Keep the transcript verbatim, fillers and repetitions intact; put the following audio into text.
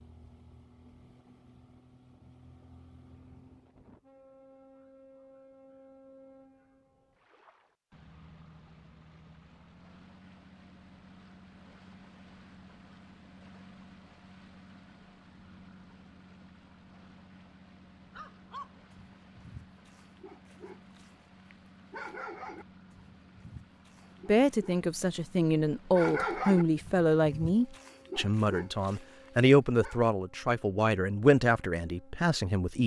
Bear to think of such a thing in an old, homely fellow like me, muttered Tom, and he opened the throttle a trifle wider and went after Andy, passing him with ease.